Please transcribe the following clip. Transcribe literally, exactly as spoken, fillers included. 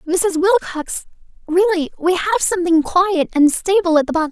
Missus Wilcox, really, we have something quiet and stable at the bottom.